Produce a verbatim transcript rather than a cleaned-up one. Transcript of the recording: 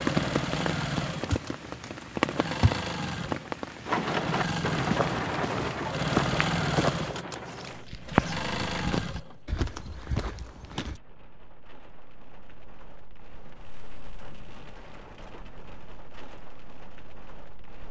(no speech)